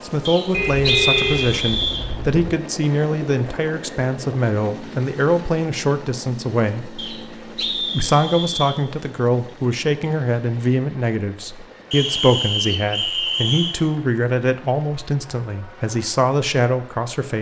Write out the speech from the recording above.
Smithole would lay in such a position that he could see nearly the entire expanse of meadow and the aeroplane a short distance away. Usanga was talking to the girl, who was shaking her head in vehement negatives. He had spoken as he had, and he too regretted it almost instantly as he saw the shadow cross her face.